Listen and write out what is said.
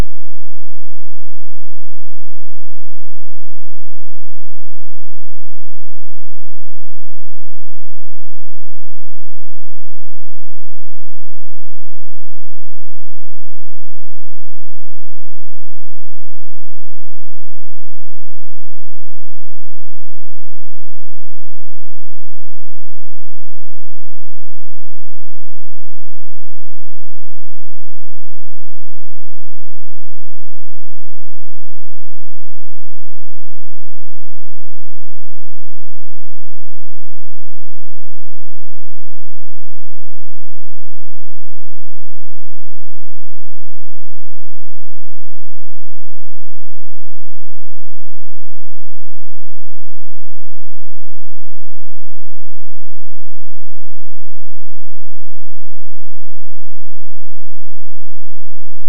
(no speech)